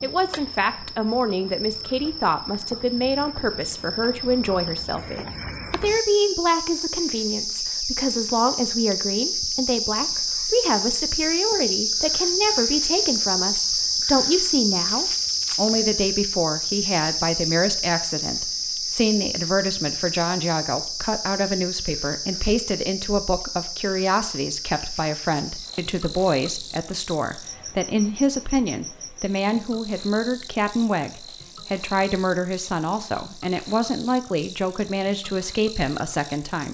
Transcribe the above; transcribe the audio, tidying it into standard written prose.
It was, in fact, a morning that Miss Katy thought must have been made on purpose for her to enjoy herself in. Their being black is a convenience, because as long as we are green and they black, we have a superiority that can never be taken from us. Don't you see now? Only the day before he had, by the merest accident, seen the advertisement for John Jago cut out of a newspaper and pasted into a book of curiosities kept by a friend to the boys at the store, that in his opinion the man who had murdered Captain Wegg had tried to murder his son also, and it wasn't likely Joe could manage to escape him a second time.